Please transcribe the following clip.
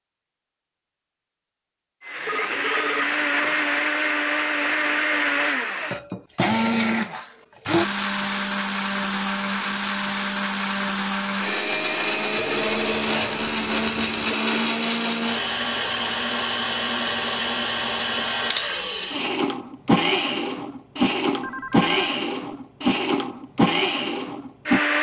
(no speech)